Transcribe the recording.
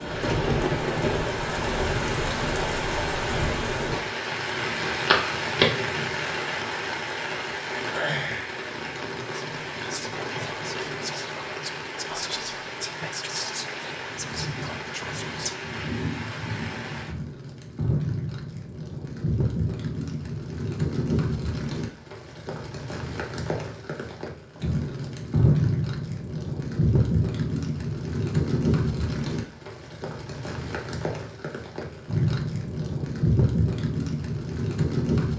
(no speech)